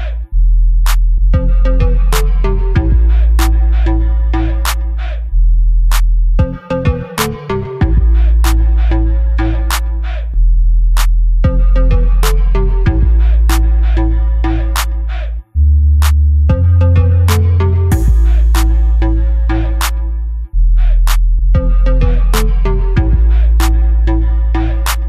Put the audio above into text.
(no speech)